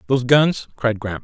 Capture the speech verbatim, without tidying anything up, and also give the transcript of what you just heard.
Those guns? Cried Gramp.